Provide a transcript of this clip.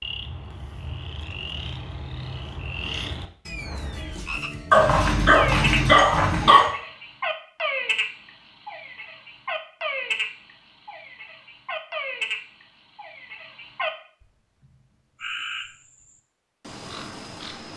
(no speech)